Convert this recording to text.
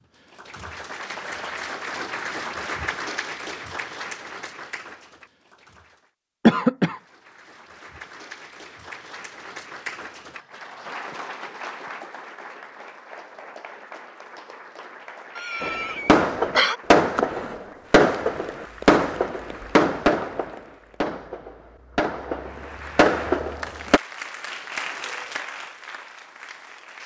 (no speech)